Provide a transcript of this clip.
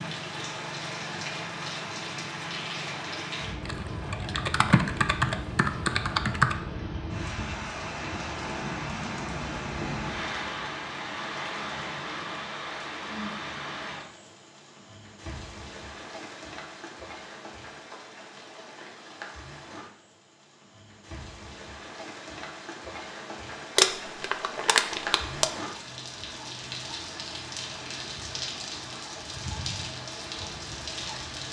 (no speech)